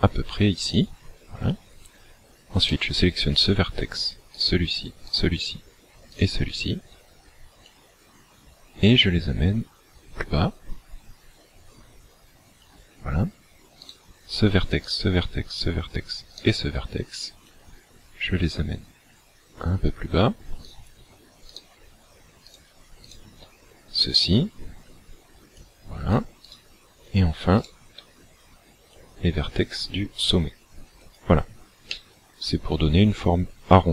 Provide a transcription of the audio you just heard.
à peu près ici. Voilà. Ensuite, je sélectionne ce vertex, celui-ci, celui-ci et celui-ci. Et je les amène plus bas. Voilà. Ce vertex, ce vertex, ce vertex et ce vertex. Je les amène un peu plus bas. Ceci. Voilà. Et enfin, les vertex du sommet. Voilà. C'est pour donner une forme arrondie.